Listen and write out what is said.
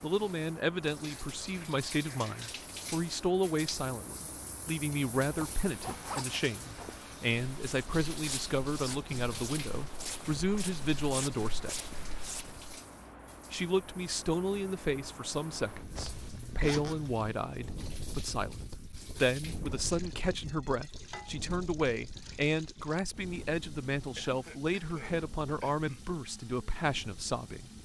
The little man evidently perceived my state of mind, for he stole away silently, leaving me rather penitent and ashamed, and, as I presently discovered on looking out of the window, resumed his vigil on the doorstep. She looked me stonily in the face for some seconds, pale and wide-eyed, but silent. Then, with a sudden catch in her breath, she turned away, and, grasping the edge of the mantel shelf, laid her head upon her arm and burst into a passion of sobbing.